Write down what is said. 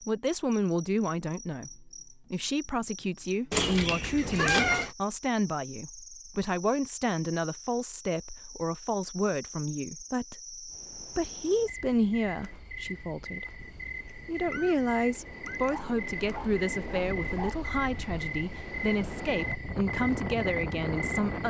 What this woman will do, I don't know. If she prosecutes you, and you are true to me, I'll stand by you. But I won't stand another false step or a false word from you. But he's been here, she faltered. You don't realize... Both hope to get through this affair with a little high tragedy, then escape and come together again in some